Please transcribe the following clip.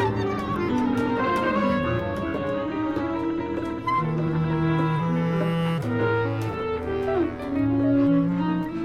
(no speech)